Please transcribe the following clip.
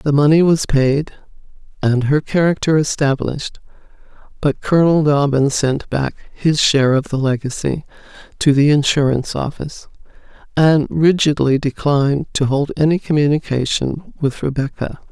The money was paid, and her character established, but Colonel Dobbin sent back his share of the legacy to the insurance office and rigidly declined to hold any communication with Rebecca.